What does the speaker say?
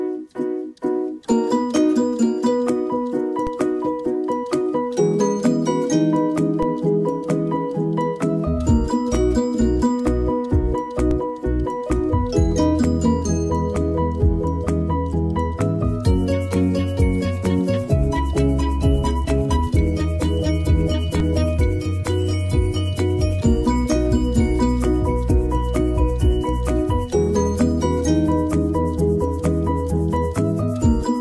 (no speech)